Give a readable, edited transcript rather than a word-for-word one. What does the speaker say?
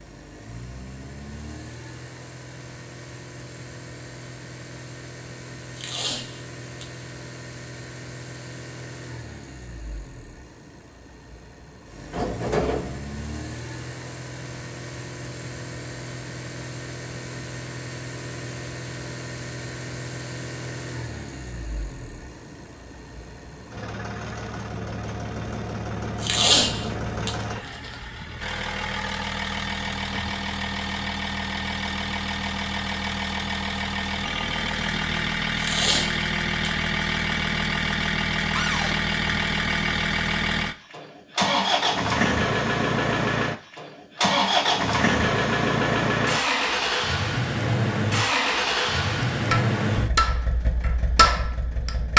(no speech)